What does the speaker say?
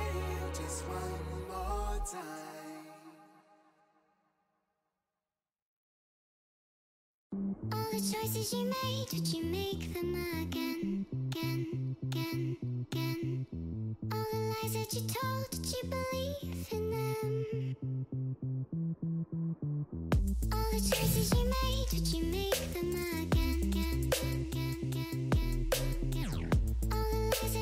Just one more time. All the choices you made, would you make them again, again, again, again? All the lies that you told, did you believe in them? All the choices you made, would you make them again, again, again, again, again?